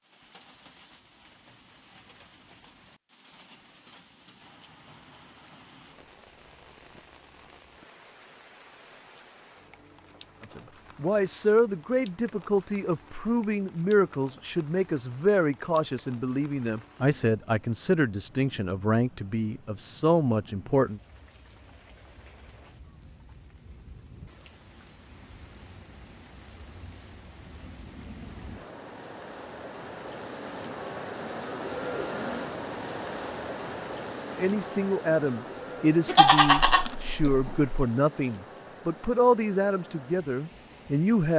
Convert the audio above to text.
Why, sir, the great difficulty of proving miracles should make us very cautious in believing them. I said I considered distinction of rank to be of so much importance. Any single atom, it is to be sure good for nothing. But put all these atoms together, and you have